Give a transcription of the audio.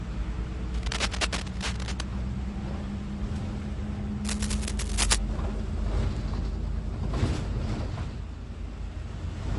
(no speech)